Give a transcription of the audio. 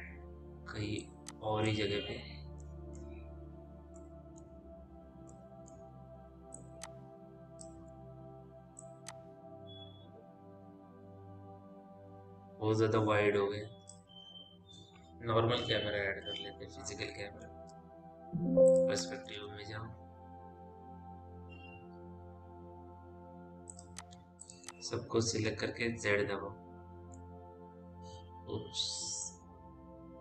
कहीं और ही जगह पे। बहुत ज़्यादा वाइड हो गए, नॉर्मल कैमरा ऐड कर लेते हैं, फिजिकल कैमरा। पर्सपेक्टिव में जाओ, सबको सिलेक्ट करके Z दबाओ।